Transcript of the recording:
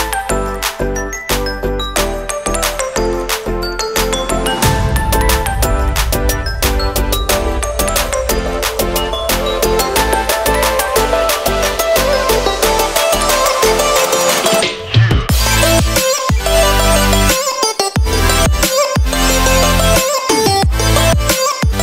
(no speech)